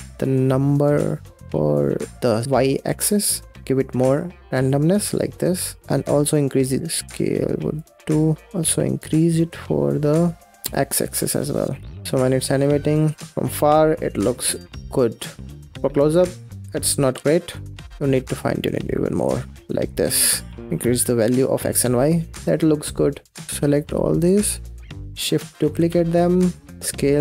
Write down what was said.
the number for the y-axis, give it more randomness like this, and also increase the scale would do. Also increase it for the x-axis as well. So when it's animating from far, it looks good. For close-up, it's not great. You need to fine-tune it even more like this. Increase the value of x and y. That looks good. Select all these, shift duplicate them, scale